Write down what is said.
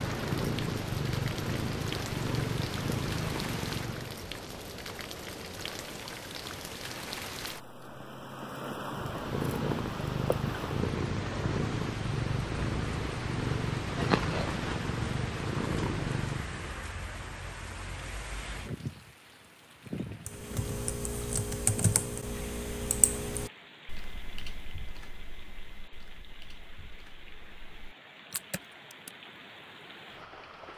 (no speech)